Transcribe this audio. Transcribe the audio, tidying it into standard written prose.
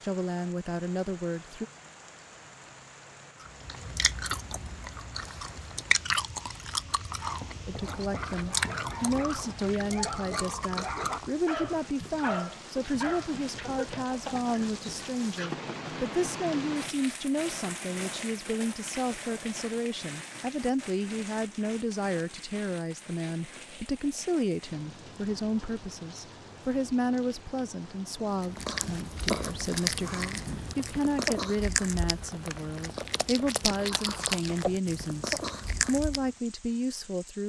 Chauvelin, without another word, threw. To collect them. No, citoyen, replied Desgas. Reuben could not be found, so presumably his cart has gone with a stranger. But this man here seems to know something which he is willing to sell for a consideration. Evidently he had no desire to terrorize the man, but to conciliate him for his own purposes. For his manner was pleasant and suave. "My dear," said Mr. Guy, "you cannot get rid of the gnats of the world. They will buzz and sting and be a nuisance. More likely to be useful through